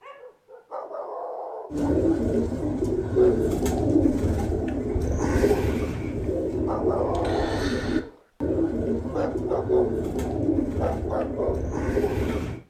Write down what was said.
(no speech)